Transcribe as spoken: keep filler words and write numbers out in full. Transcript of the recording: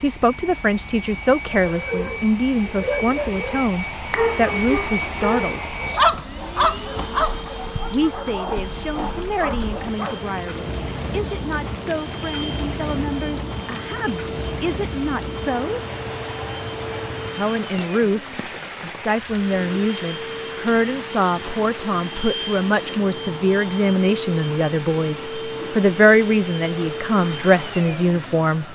She spoke to the French teacher so carelessly, indeed in so scornful a tone, that Ruth was startled. We say they've shown temerity in coming to Briarwood. Is it not so, friends and fellow members? Ahem! Is it not so? Helen and Ruth, stifling their amusement, heard and saw poor Tom put through a much more severe examination than the other boys, for the very reason that he had come dressed in his uniform.